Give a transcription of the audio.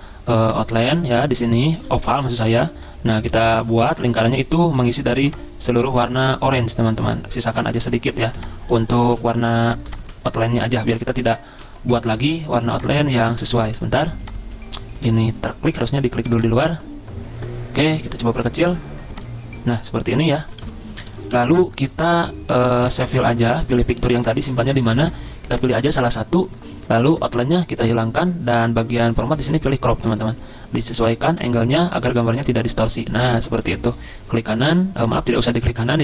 outline ya, di sini oval maksud saya. Nah, kita buat lingkarannya itu mengisi dari seluruh warna orange, teman-teman. Sisakan aja sedikit ya untuk warna outline-nya aja, biar kita tidak buat lagi warna outline yang sesuai. Sebentar. Ini terklik, harusnya diklik dulu di luar. Oke, kita coba perkecil. Nah, seperti ini ya. Lalu kita save file aja, pilih picture yang tadi, simpannya di mana? Kita pilih aja salah satu. Lalu outline-nya kita hilangkan, dan bagian format di sini pilih crop, teman-teman. Disesuaikan angle-nya agar gambarnya tidak distorsi. Nah, seperti itu. Klik kanan, maaf, tidak usah diklik kanan.